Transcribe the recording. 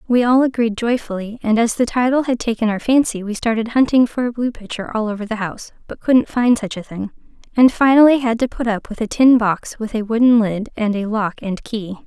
We all agreed joyfully, and as the title had taken our fancy, we started hunting for a blue pitcher all over the house, but couldn't find such a thing, and finally had to put up with a tin box with a wooden lid and a lock and key.